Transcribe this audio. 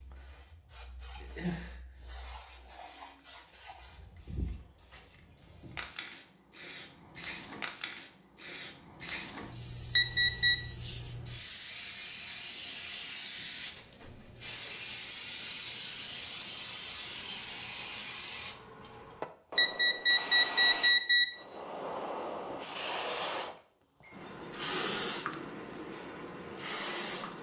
(no speech)